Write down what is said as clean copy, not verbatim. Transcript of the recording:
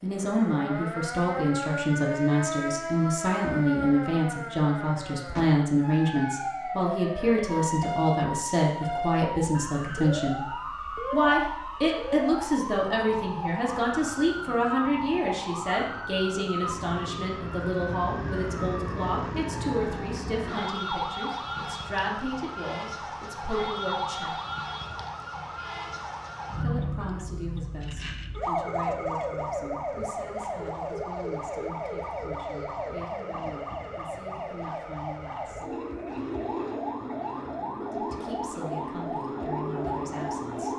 In his own mind, he forestalled the instructions of his masters, and was silently in advance of John Foster's plans and arrangements, while he appeared to listen to all that was said with quiet, businesslike attention. "Why, it looks as though everything here has gone to sleep for 100 years, she said, gazing in astonishment at the little hall with its old clock, its 2 or 3 stiff hunting pictures, its drab-painted walls, its poker-work check. Philip promised to do his best, and to write word to Robson, who set his head with his willingness to undertake the commission, pay her value, and see if he could not find her less. To keep Sylvia company during her mother's absence,